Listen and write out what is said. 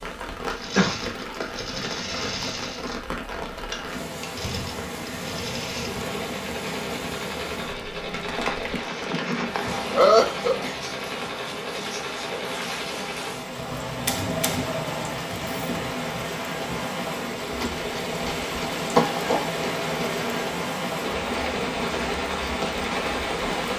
(no speech)